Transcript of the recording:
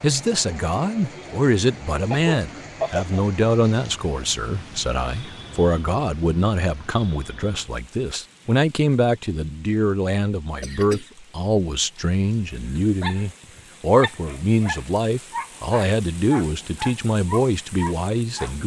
Is this a god, or is it but a man? Have no doubt on that score, sir, said I, for a god would not have come with a dress like this. When I came back to the dear land of my birth, all was strange and new to me, or for means of life, all I had to do was to teach my boys to be wise and good.